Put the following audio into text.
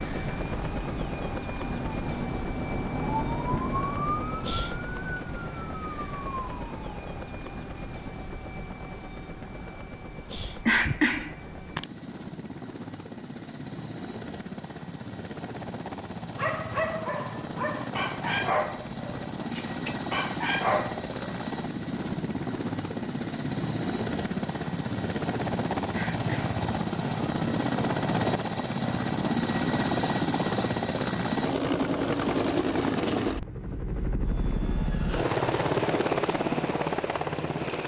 (no speech)